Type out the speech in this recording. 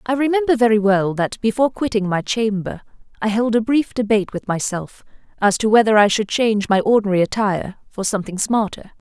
I remember very well that before quitting my chamber, I held a brief debate with myself as to whether I should change my ordinary attire for something smarter.